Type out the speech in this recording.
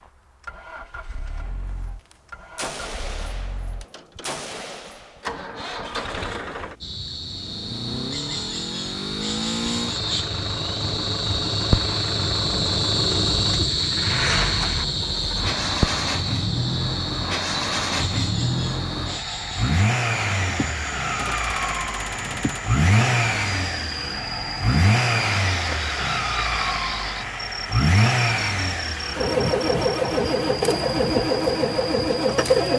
(no speech)